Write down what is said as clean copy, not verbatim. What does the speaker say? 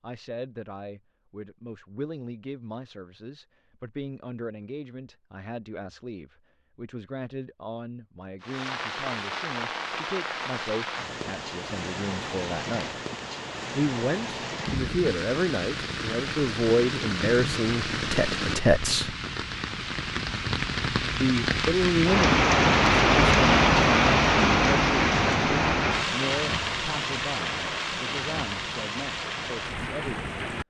I said that I would most willingly give my services, but being under an engagement, I had to ask leave, which was granted on my agreeing to telling the singer to take my place at the assembly rooms for that night. We went to the theater every night in order to avoid embarrassing tete-a-tetes. The Italy woman nor passerby was around said match, everything.